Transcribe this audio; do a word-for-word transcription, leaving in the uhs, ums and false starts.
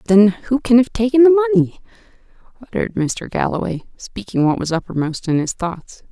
then who can have taken the money?" uttered Mister Galloway, speaking what was uppermost in his thoughts.